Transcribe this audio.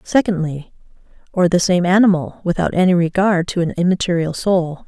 Secondly, or the same animal without any regard to an immaterial soul,